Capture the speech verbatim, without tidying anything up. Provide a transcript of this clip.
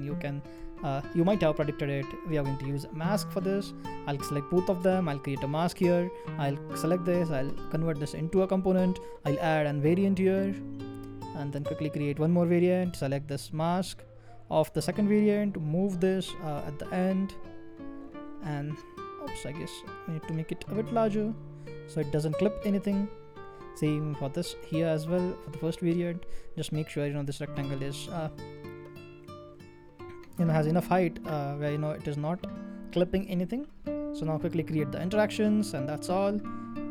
you can uh, you might have predicted it. We are going to use a mask for this. I'll select both of them. I'll create a mask here. I'll select this. I'll convert this into a component. I'll add a variant here, and then quickly create one more variant. Select this mask of the second variant. Move this uh, at the end, and oops, I guess I need to make it a bit larger so it doesn't clip anything. Same for this here as well for the first variant. Just make sure you know this rectangle is uh, you know has enough height uh, where you know it is not clipping anything. So now quickly create the interactions, and that's all.